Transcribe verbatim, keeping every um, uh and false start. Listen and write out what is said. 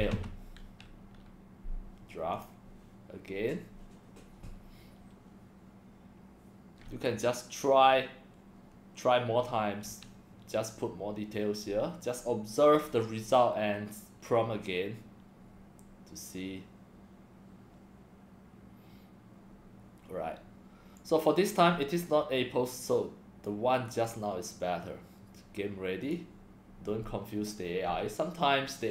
Draft again. You can just try try more times, just put more details here, just observe the result and prompt again to see. Right, so for this time it is not a post, so the one just now is better. Game ready. Don't confuse the A I. Sometimes the